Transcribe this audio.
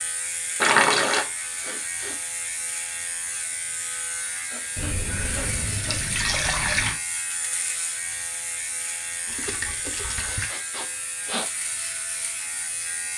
(no speech)